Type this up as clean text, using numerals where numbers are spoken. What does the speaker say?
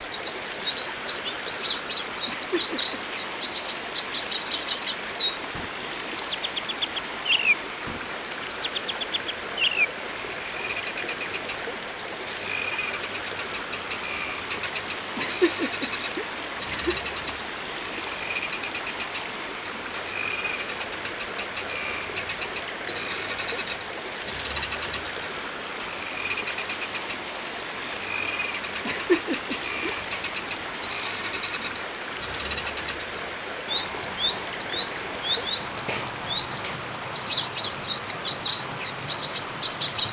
(no speech)